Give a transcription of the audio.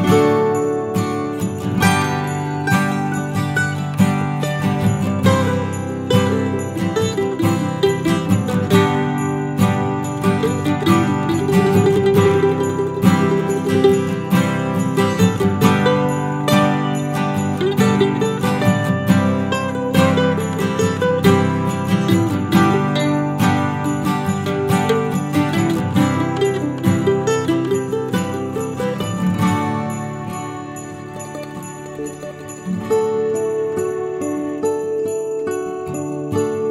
(no speech)